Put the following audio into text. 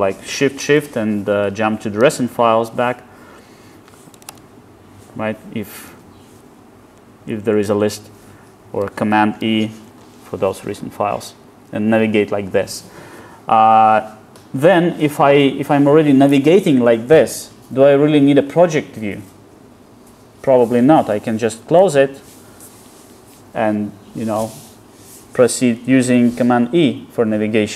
like shift and jump to the recent files back, right? If there is a list, or Command E for those recent files, and navigate like this. Then if I'm already navigating like this, do I really need a project view? Probably not. I can just close it and proceed using Command E for navigation.